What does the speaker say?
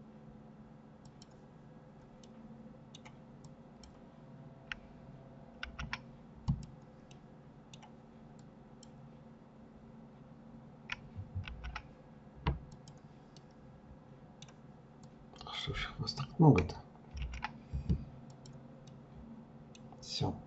Что ж, вас так много-то? Все.